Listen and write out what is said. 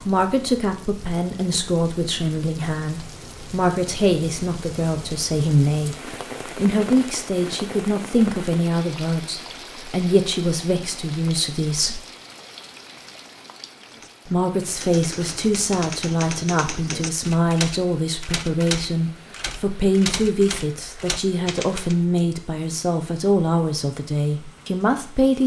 Margaret took apple pen and scrawled with trembling hand. Margaret Hale is not the girl to say him nay. In her weak state she could not think of any other words, and yet she was vexed to use these. Margaret's face was too sad to lighten up into a smile at all this preparation for pain too vivid that she had often made by herself at all hours of the day. She must pay